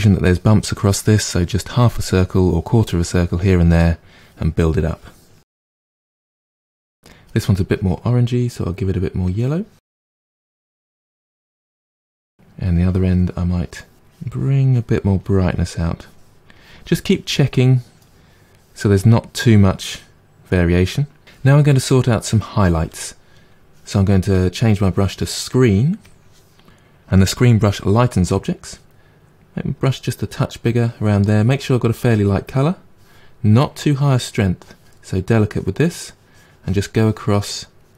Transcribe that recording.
that there's bumps across this, so just half a circle or quarter of a circle here and there and build it up. This one's a bit more orangey, so I'll give it a bit more yellow. And the other end I might bring a bit more brightness out. Just keep checking so there's not too much variation. Now I'm going to sort out some highlights. So I'm going to change my brush to screen, and the screen brush lightens objects. Make my brush just a touch bigger around there. Make sure I've got a fairly light colour, not too high a strength, so delicate with this, and just go across